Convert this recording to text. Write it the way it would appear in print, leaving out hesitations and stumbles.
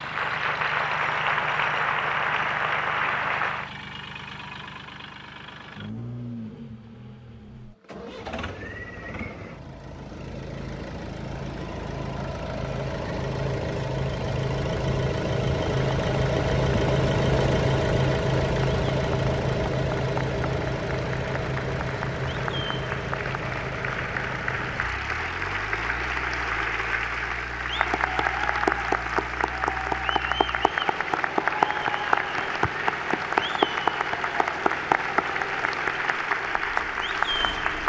(no speech)